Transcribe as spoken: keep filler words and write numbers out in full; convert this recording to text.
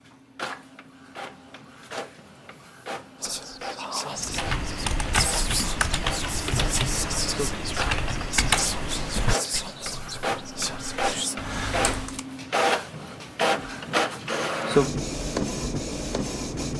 So